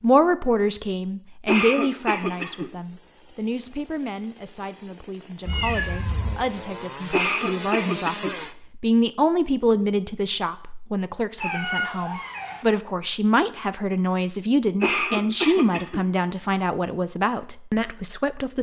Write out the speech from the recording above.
More reporters came, and Daly fraternized with them. The newspaper men, aside from the police and Jim Holiday, a detective from Prosecutor Varden's office, being the only people admitted to the shop when the clerks had been sent home. But of course, she might have heard a noise if you didn't, and she might have come down to find out what it was about. Annette was swept off the